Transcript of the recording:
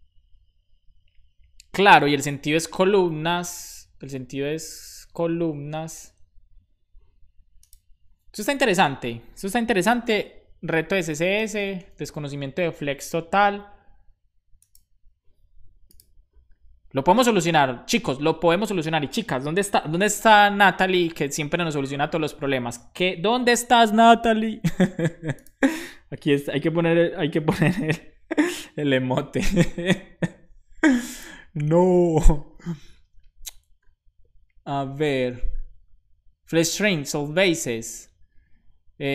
Claro, y el sentido es columnas. El sentido es columnas. Esto está interesante. Esto está interesante. Reto de CSS. Desconocimiento de flex total. Lo podemos solucionar, chicos, lo podemos solucionar. Y chicas, ¿dónde está Natalie? Que siempre nos soluciona todos los problemas. ¿Dónde estás, Natalie? Aquí está, hay que poner el emote. No. A ver. Flex string, solve bases.